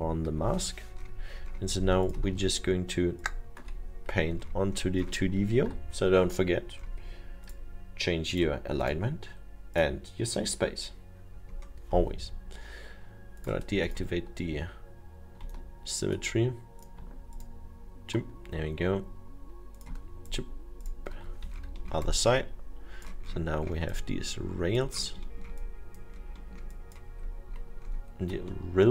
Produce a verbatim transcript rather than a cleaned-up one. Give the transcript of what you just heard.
on the mask. And so now we're just going to paint onto the two D view. So don't forget, change your alignment and your size space, always. I'm gonna deactivate the symmetry. There we go. Other side. So now we have these rails. The